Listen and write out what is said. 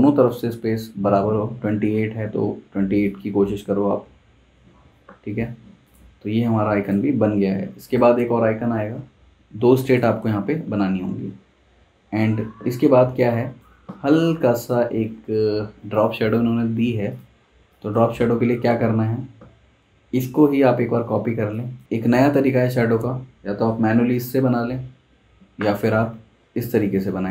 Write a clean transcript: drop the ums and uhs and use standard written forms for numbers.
दोनों तरफ से स्पेस बराबर हो, 28 है तो 28 की कोशिश करो आप, ठीक है। तो ये हमारा आइकन भी बन गया है। इसके बाद एक और आइकन आएगा, 2 स्टेट आपको यहाँ पे बनानी होंगी। एंड इसके बाद क्या है, हल्का सा एक ड्रॉप शेडो इन्होंने दी है। तो ड्रॉप शेडो के लिए क्या करना है, इसको ही आप एक बार कॉपी कर लें। एक नया तरीका है शेडो का, या तो आप मैनुअली इससे बना लें या फिर आप इस तरीके से बनाएं।